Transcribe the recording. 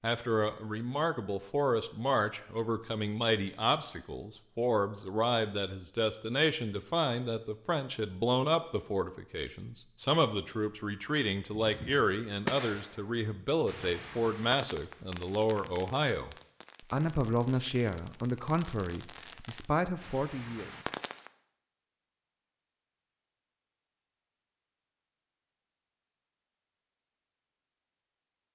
After a remarkable forest march, overcoming mighty obstacles, Forbes arrived at his destination to find that the French had blown up the fortifications, some of the troops retreating to Lake Erie and others to rehabilitate Fort Massac on the lower Ohio. Anna Pavlovna Scherer, on the contrary, despite her 40 years